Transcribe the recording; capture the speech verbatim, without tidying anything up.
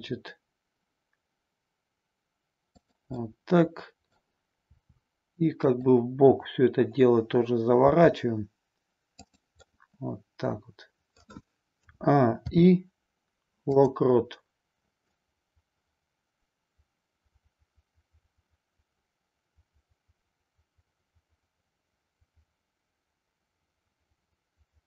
Значит, вот так. И как бы в бок все это дело тоже заворачиваем. Вот так вот. А, и локрот.